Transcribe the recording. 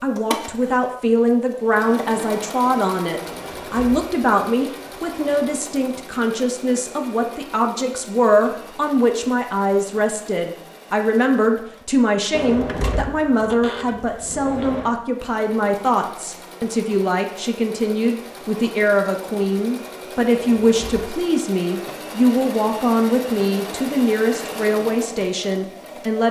I walked without feeling the ground as I trod on it. I looked about me with no distinct consciousness of what the objects were on which my eyes rested. I remembered, to my shame, that my mother had but seldom occupied my thoughts. "And if you like," she continued, with the air of a queen, "but if you wish to please me, you will walk on with me to the nearest railway station and let